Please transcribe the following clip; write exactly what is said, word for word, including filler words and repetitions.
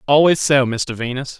Always so, Mister Venus.